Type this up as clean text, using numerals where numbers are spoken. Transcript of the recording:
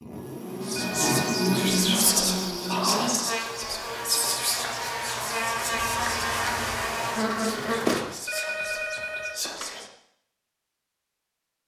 (no speech)